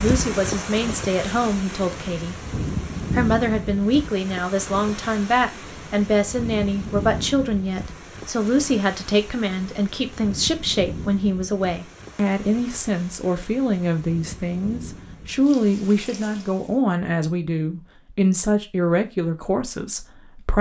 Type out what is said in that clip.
Lucy was his mainstay at home, he told Katy. Her mother had been weakly now this long time back, and Bess and Nanny were but children yet, so Lucy had to take command and keep things shipshape when he was away. Had any sense or feeling of these things, surely we should not go on as we do, in such irregular courses,